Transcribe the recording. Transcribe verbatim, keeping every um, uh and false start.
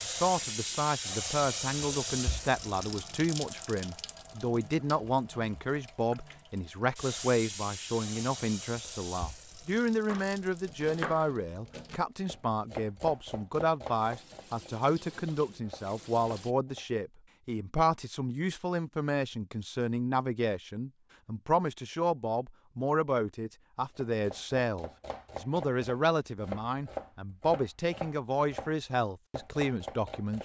thought of the sight of the pair tangled up in the step-ladder was too much for him, though he did not want to encourage Bob in his reckless ways by showing enough interest to laugh. During the remainder of the journey by rail, Captain Spark gave Bob some good advice as to how to conduct himself while aboard the ship. He imparted some useful information concerning navigation, and promised to show Bob more about it after they had sailed. His mother is a relative of mine, and Bob is taking a voyage for his health. His clearance documents